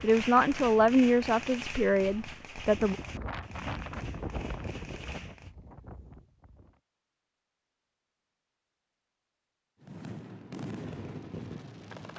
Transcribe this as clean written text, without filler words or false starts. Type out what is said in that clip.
but it was not until 11 years after this period that the